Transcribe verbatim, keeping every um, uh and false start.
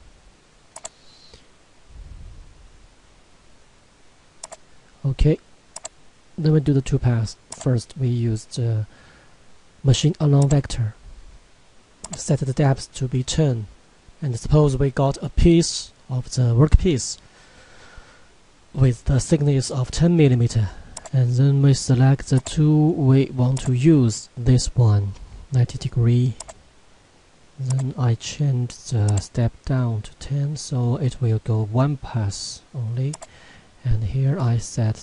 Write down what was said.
Okay, then we do the two paths. First, we use the machine along vector. Set the depth to be ten, and suppose we got a piece of the workpiece with the thickness of ten millimeter, and then we select the tool we want to use, this one, ninety degree. Then I change the step down to ten, so it will go one pass only. And here I set